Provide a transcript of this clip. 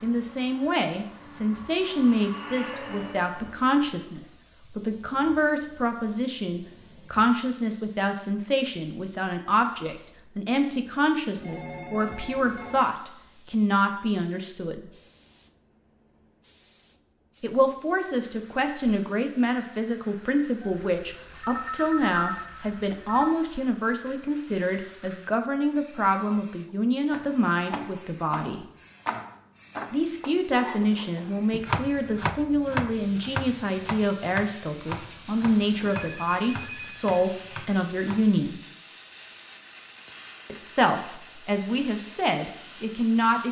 In the same way, sensation may exist without the consciousness, but the converse proposition, consciousness without sensation, without an object, an empty consciousness, or a pure thought, cannot be understood. It will force us to question a great metaphysical principle which, up till now, has been almost universally considered as governing the problem of the union of the mind with the body. These few definitions will make clear the singularly ingenious idea of Aristotle on the nature of the body, soul, and of their union. Itself, as we have said, it cannot